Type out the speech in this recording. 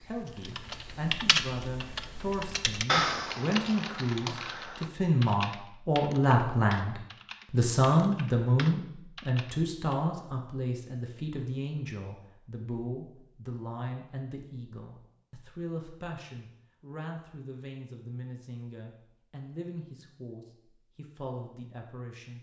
Helgi and his brother Thorstein went on a cruise to Finnmark or Lapland. The sun, the moon, and 2 stars are placed at the feet of the angel, the bull, the lion, and the eagle. A thrill of passion ran through the veins of the Minnesänger, and leaving his horse, he followed the apparition.